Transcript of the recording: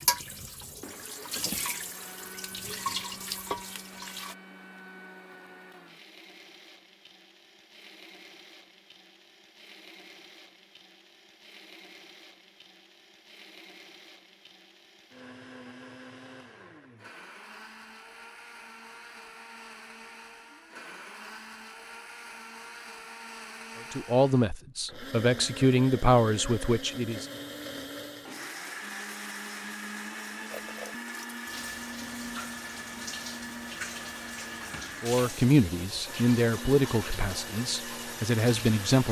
To all the methods of executing the powers with which it is. Or communities in their political capacities, as it has been exemplified.